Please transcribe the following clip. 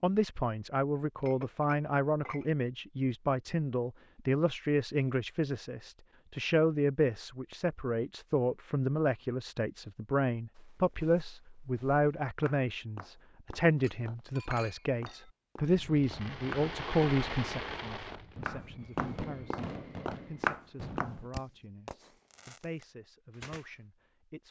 On this point I will recall the fine ironical image used by Tyndall, the illustrious English physicist, to show the abyss which separates thought from the molecular states of the brain. Populace, with loud acclamations, attended him to the palace gate. For this reason we ought to call these conceptions of comparison, conceptus comparationis, the basis of emotion, its